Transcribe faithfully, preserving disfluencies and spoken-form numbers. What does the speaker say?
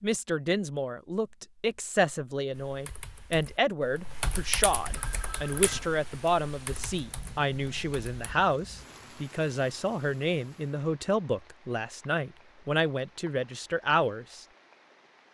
Mister Dinsmore looked excessively annoyed, and Edward pshawed and wished her at the bottom of the sea. I knew she was in the house because I saw her name in the hotel book last night when I went to register hours.